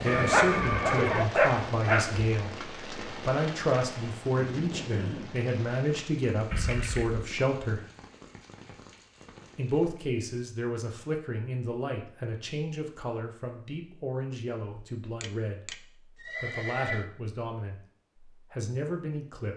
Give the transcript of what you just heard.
They are certain to have been caught by this gale, but I trust before it reached them, they had managed to get up some sort of shelter. In both cases, there was a flickering in the light and a change of color from deep orange-yellow to blood red, but the latter was dominant. Has never been eclipsed.